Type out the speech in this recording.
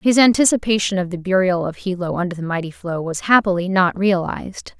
His anticipation of the burial of Hilo under the mighty flow was happily not realized.